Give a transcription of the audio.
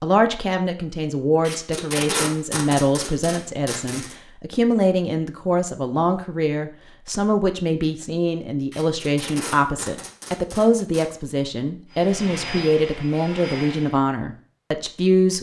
A large cabinet contains awards, decorations, and medals presented to Edison, accumulating in the course of a long career, some of which may be seen in the illustration opposite. At the close of the exposition, Edison was created a Commander of the Legion of Honor. Such views